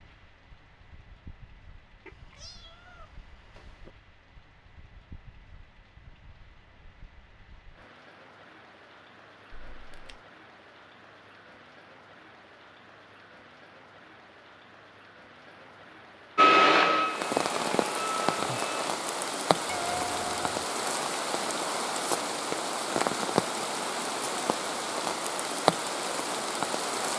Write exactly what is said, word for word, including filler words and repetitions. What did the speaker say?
(no speech)